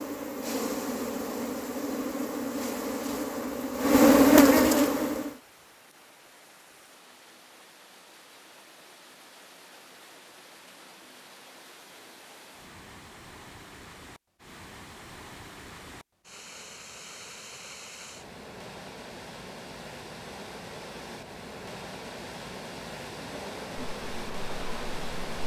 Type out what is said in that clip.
(no speech)